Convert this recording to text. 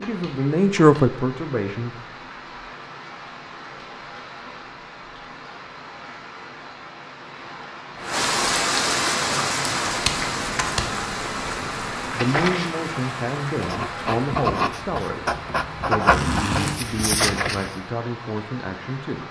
It is of the nature of a perturbation. The main motion has been, on the whole, accelerated, so that it needs to be against light retarding force in action too.